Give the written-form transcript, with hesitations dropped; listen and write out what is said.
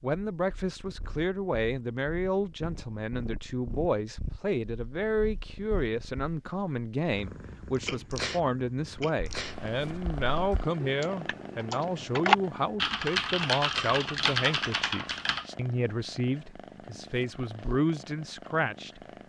When the breakfast was cleared away, the merry old gentleman and the two boys played at a very curious and uncommon game, which was performed in this way. And now come here, and I'll show you how to take the marks out of the handkerchief. Seeing he had received, his face was bruised and scratched,